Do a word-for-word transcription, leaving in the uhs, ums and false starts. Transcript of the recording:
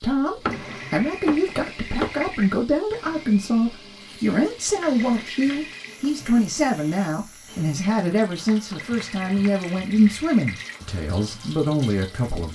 Tom, I reckon you've got to pack up and go down to Arkansas. Your Aunt Sally wants you. He's twenty-seven now, and has had it ever since the first time he ever went in swimming. Tails, but only a couple of